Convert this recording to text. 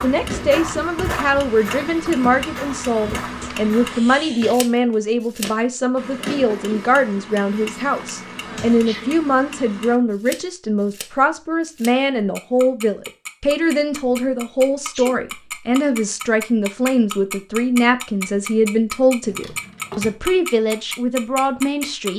The next day, some of the cattle were driven to market and sold, and with the money the old man was able to buy some of the fields and gardens round his house, and in a few months had grown the richest and most prosperous man in the whole village. Peter then told her the whole story, and of his striking the flames with the 3 napkins as he had been told to do. It was a pretty village with a broad main street,